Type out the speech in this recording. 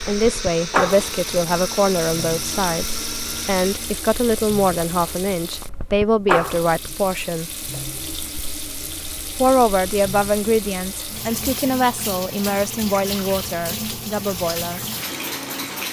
In this way, the biscuit will have a corner on both sides, and if cut a little more than ½ inch, they will be of the right proportion. Pour over the above ingredients and cook in a vessel immersed in boiling water, double boiler.